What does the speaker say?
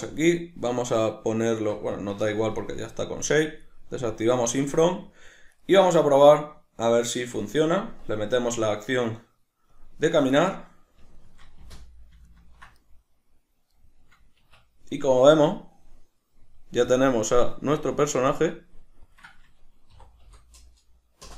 aquí, vamos a ponerlo, bueno, nos da igual porque ya está con shape, desactivamos in-from y vamos a probar a ver si funciona. Le metemos la acción de caminar y como vemos ya tenemos a nuestro personaje